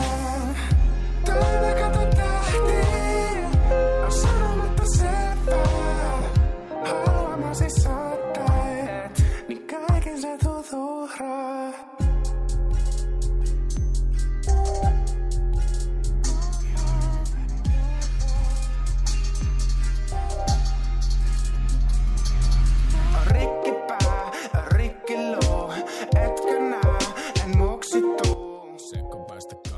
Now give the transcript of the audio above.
(no speech)